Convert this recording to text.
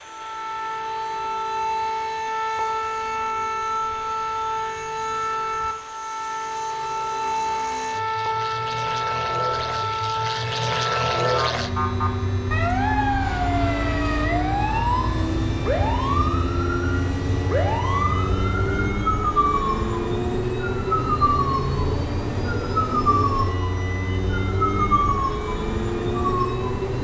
(no speech)